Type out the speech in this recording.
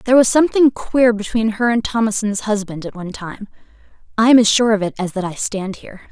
There was something queer between her and Thomason's husband at one time. I am as sure of it as that I stand here.